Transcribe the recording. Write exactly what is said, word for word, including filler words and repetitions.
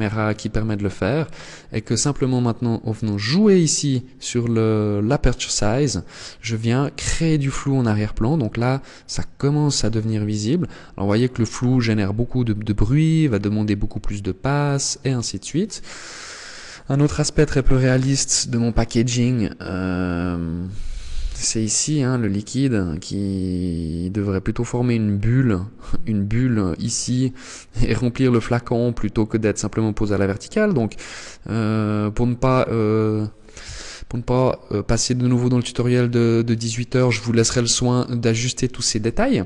caméra qui permet de le faire, et que simplement maintenant, en venant jouer ici sur le l'aperture size, je viens créer du flou en arrière-plan. Donc là, ça commence à devenir visible. Alors vous voyez que le flou génère beaucoup de, de bruit, va demander beaucoup plus de passes, et ainsi de suite. Un autre aspect très peu réaliste de mon packaging, euh, c'est ici hein, le liquide qui devrait plutôt former une bulle, une bulle ici et remplir le flacon plutôt que d'être simplement posé à la verticale. Donc euh, pour ne pas euh, pour ne pas euh, passer de nouveau dans le tutoriel de, de dix-huit heures, je vous laisserai le soin d'ajuster tous ces détails.